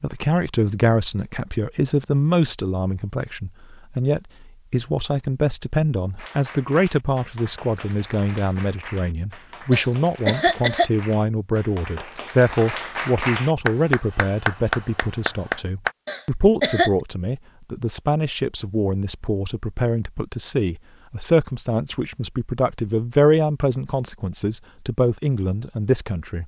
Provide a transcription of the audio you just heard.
But the character of the garrison at Capua is of the most alarming complexion, and yet is what I can best depend on. As the greater part of this squadron is going down the Mediterranean, we shall not want the quantity of wine or bread ordered. Therefore, what is not already prepared had better be put a stop to. Reports are brought to me that the Spanish ships of war in this port are preparing to put to sea, a circumstance which must be productive of very unpleasant consequences to both England and this country.